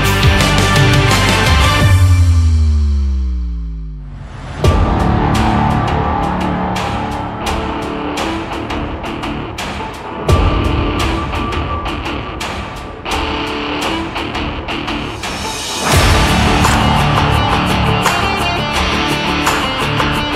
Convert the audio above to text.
(no speech)